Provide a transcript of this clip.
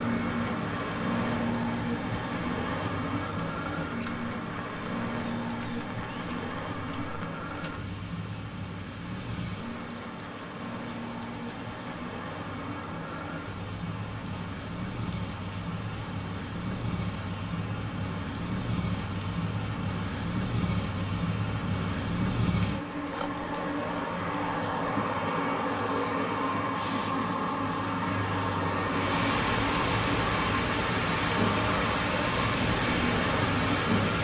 (no speech)